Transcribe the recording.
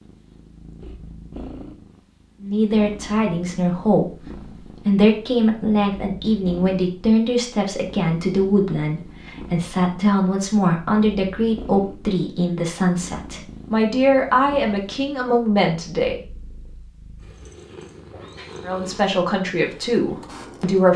Neither tidings nor hope. And there came at length an evening when they turned their steps again to the woodland, and sat down once more under the great oak tree in the sunset. My dear, I am a king among men today. Our own special country of two. Do her